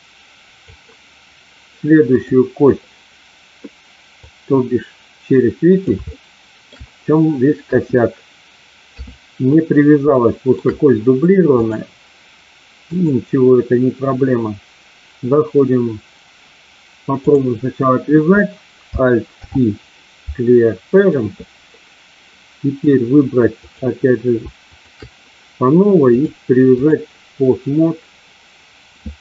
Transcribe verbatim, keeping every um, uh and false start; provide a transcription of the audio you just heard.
следующую кость, то бишь через, видите, в чем весь косяк. Не привязалась, вот кость дублированная, ничего, это не проблема. Заходим, попробуем сначала отвязать, Alt-I, Clear Parent. Теперь выбрать опять же по новой и привязать Post Mode.